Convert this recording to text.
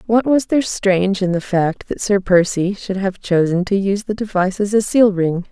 What was there strange in the fact that Sir Percy should have chosen to use the device as a seal ring?